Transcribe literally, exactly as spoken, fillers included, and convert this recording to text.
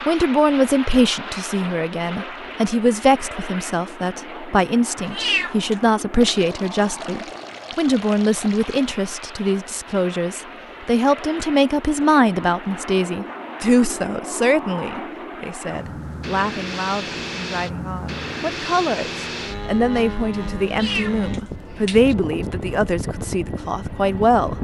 Winterbourne was impatient to see her again, and he was vexed with himself that, by instinct, he should not appreciate her justly. Winterbourne listened with interest to these disclosures. They helped him to make up his mind about Miss Daisy. "Do so, certainly," they said, laughing loudly and driving on. "What colors?" And then they pointed to the empty loom, for they believed that the others could see the cloth quite well.